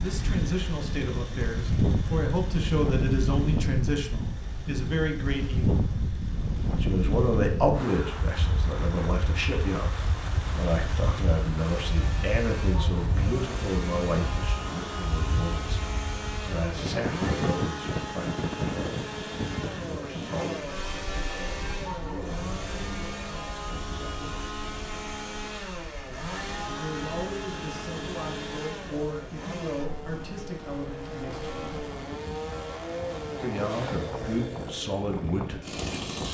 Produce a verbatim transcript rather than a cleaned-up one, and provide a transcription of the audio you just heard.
This transitional state of affairs, for I hope to show that it is only transitional, is a very great evil. She was one of the ugliest vessels that ever left a shipyard. And I thought I've never seen anything so beautiful in my life as she looked in those moments. And I certainly know that she was thankful for whatever she saw there. There is always this psychological, or if you will, artistic element to most change. Good yarn or good, solid wood.